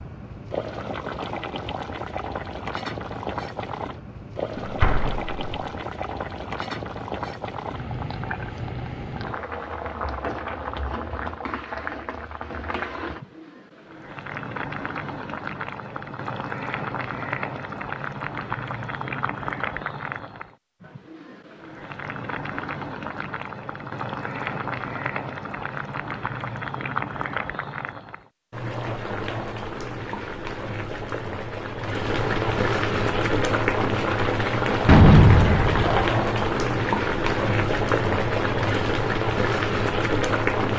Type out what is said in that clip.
(no speech)